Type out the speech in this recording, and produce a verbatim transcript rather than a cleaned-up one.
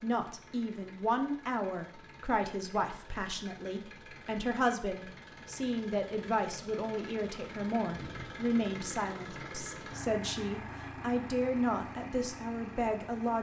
"Not even one hour," cried his wife passionately; and her husband, seeing that advice would only irritate her more, remained silent. Said she, "I dare not at this hour beg a lodging."